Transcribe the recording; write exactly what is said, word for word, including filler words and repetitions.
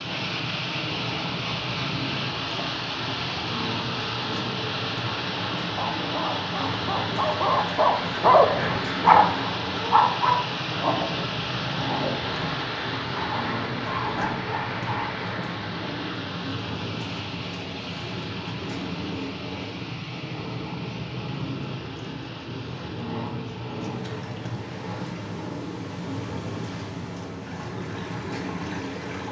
(no speech)